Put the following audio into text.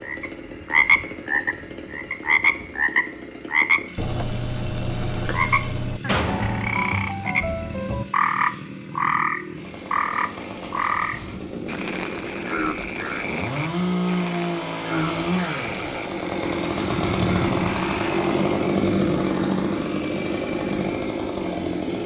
(no speech)